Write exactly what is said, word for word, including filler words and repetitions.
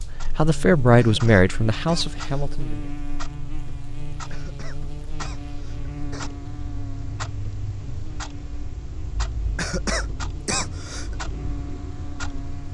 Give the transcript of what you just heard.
how the fair bride was married from the house of Hamilton.